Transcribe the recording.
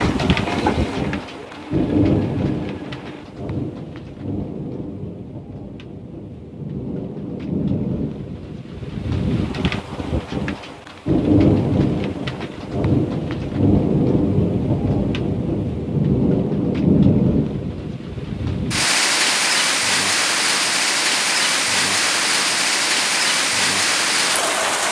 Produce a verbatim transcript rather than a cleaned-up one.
(no speech)